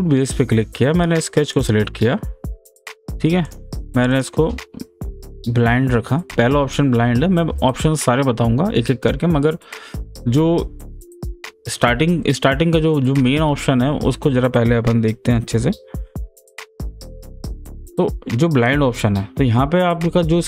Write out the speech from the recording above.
Base पे click किया, मैंने स्केच को सिलेक्ट किया, ठीक है। मैंने इसको ब्लाइंड रखा, पहला ऑप्शन ब्लाइंड है। मैं ऑप्शन सारे बताऊंगा एक एक करके, मगर जो स्टार्टिंग का जो मेन ऑप्शन है उसको ज़रा पहले अपन देखते हैं अच्छे से। तो जो ब्लाइंड ऑप्शन है, तो यहाँ पे आपका जो